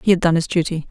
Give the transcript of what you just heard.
he had done his duty.